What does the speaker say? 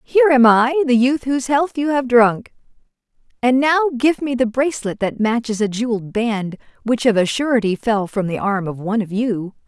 Here am I, the youth whose health you have drunk. And now give me the bracelet that matches a jeweled band, which of a surety fell from the arm of one of you.